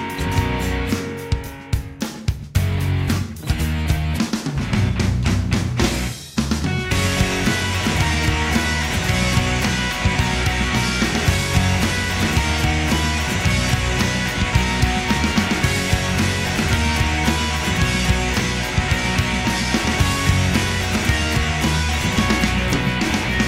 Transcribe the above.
(no speech)